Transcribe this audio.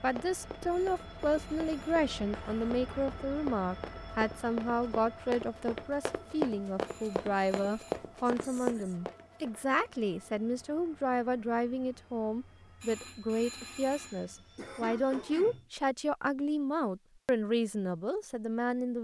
But this tone of personal aggression on the maker of the remark had somehow got rid of the oppressive feeling of Hoopdriver Consamangam. "Exactly," said Mr. Hoopdriver, driving it home with great fierceness. "Why don't you shut your ugly mouth?" "Unreasonable," said the man in the